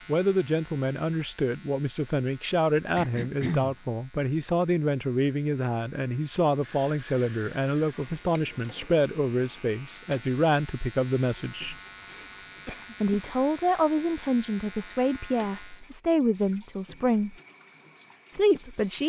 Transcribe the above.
Whether the gentleman understood what Mr. Fenwick shouted at him is doubtful, but he saw the inventor waving his hand, and he saw the falling cylinder, and a look of astonishment spread over his face as he ran to pick up the message. And he told her of his intention to persuade Pierre to stay with them till spring. "Sleep, but she